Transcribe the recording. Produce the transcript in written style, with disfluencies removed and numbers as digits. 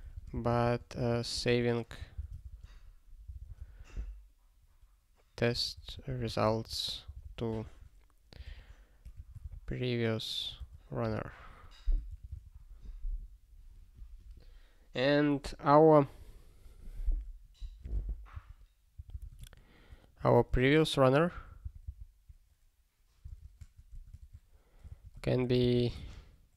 but saving test results to previous runner. And our previous runner can be